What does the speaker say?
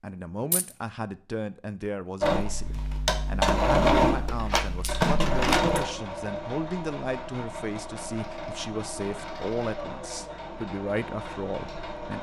And in a moment, I had it turned, and there was Macy. And I had her in my arms and was flooding her with questions and holding the light to her face to see if she was safe all at once. Could be right after all.